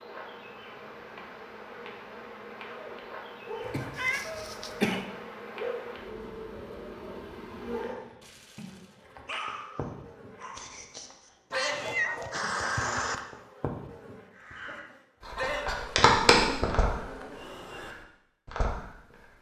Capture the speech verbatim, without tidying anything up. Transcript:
(no speech)